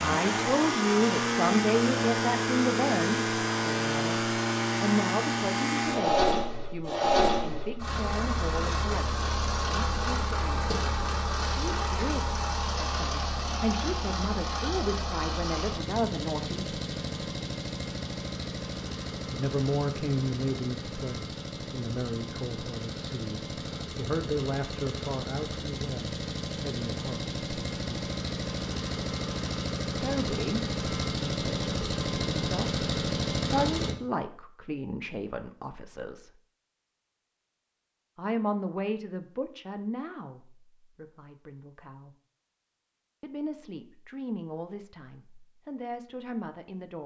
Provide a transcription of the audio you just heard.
"I told you that someday you'd get that thing to bend," said the mother. "And now the present is available. You must put it in the big stone hole at the end. Don't forget to eat it." "He did," she said, "and he said mothers always cried when their little girls are naughty." Nevermore came the maidens play in the merry cold-water sea. They heard their laughter far out and away, had no heart to flee. "Toby," he said to himself, "don't like clean-shaven officers." "I am on the way to the butcher now," replied Brindle Cow. She had been asleep, dreaming all this time, and there stood her mother in the door.